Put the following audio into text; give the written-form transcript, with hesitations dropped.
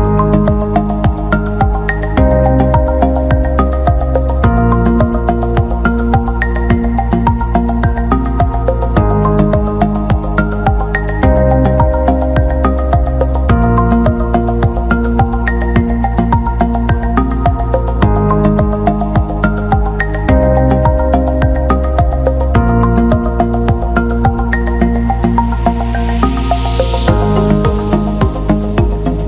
(no speech)